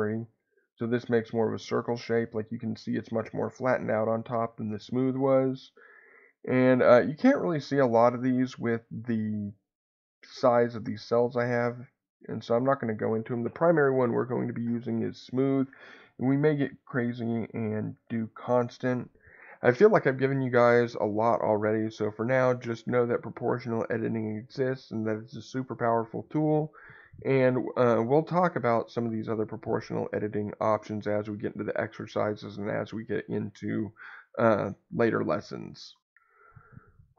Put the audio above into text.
So this makes more of a circle shape. Like you can see, it's much more flattened out on top than the smooth was. And you can't really see a lot of these with the size of these cells I have, and so I'm not going to go into them. The primary one we're going to be using is smooth, and we may get crazy and do constant. I feel like I've given you guys a lot already, so for now, just know that proportional editing exists and that it's a super powerful tool. And we'll talk about some of these other proportional editing options as we get into the exercises and as we get into later lessons.